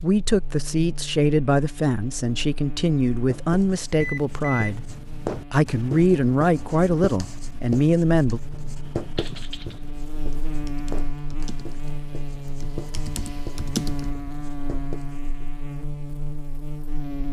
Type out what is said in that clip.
We took the seats shaded by the fence, and she continued with unmistakable pride. I can read and write quite a little, and me and the men...